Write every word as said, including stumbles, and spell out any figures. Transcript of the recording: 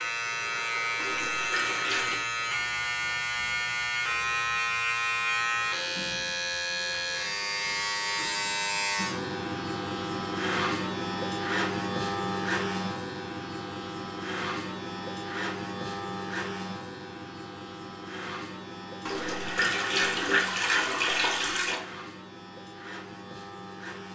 (no speech)